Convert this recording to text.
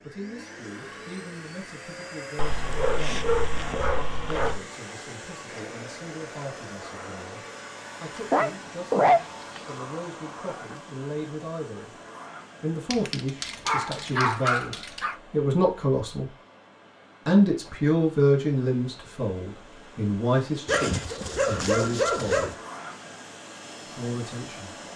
But in this view, even the metaphysical version of God, of the simplicity and single-heartedness of God, I took them just like from the rosewood coffin inlaid with ivory. In the fourth image, the statue was veiled. It was not colossal, and its pure virgin limbs to fold in whitest sheets of rose gold. More attention.